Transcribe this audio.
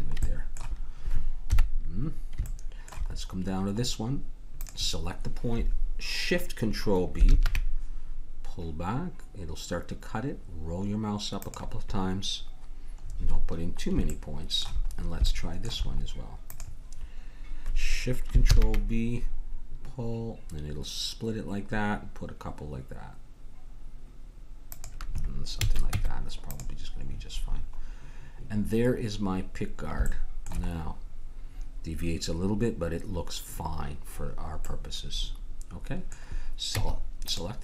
right there. Let's come down to this one. Select the point, Shift Control B, pull back. It'll start to cut it. Roll your mouse up a couple of times. Don't put in too many points. And let's try this one as well. Shift Control B, pull, and it'll split it like that, and put a couple like that. And something like that. That's probably just going to be just fine. And there is my pick guard. Now, deviates a little bit, but it looks fine for our purposes. Okay, so select